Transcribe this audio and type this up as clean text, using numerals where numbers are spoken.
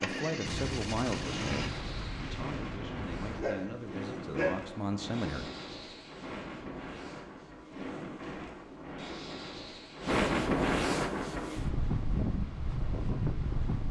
A flight of several miles was made. Tom envisioned they might pay another visit to the Oxmont Seminary.